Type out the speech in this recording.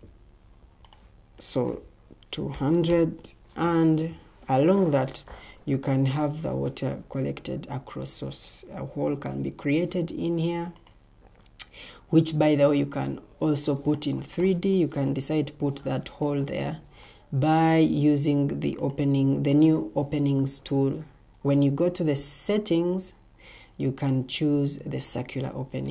So 200, and along that you can have the water collected across source. A hole can be created in here, which by the way you can also put in 3D. You can decide to put that hole there by using the new openings tool. When you go to the settings, you can choose the circular opening.